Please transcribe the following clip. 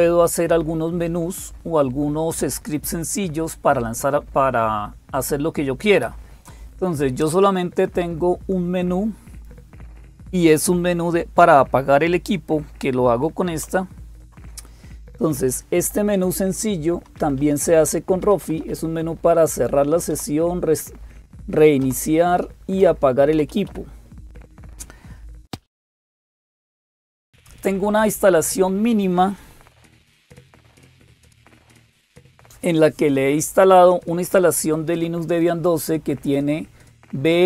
Puedo hacer algunos menús o algunos scripts sencillos para hacer lo que yo quiera. Entonces yo solamente tengo un menú y es un menú para apagar el equipo, que lo hago con esta. Entonces este menú sencillo también se hace con Rofi, es un menú para cerrar la sesión, reiniciar y apagar el equipo. Tengo una instalación mínima en la que le he instalado una instalación de Linux Debian 12 que tiene